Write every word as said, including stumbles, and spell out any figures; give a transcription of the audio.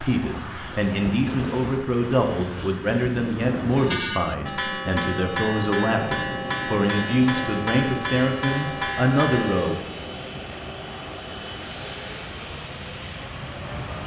repeated. An indecent overthrow double would render them yet more despised, and to their foes a laughter, for in view stood rank of seraphim, another row,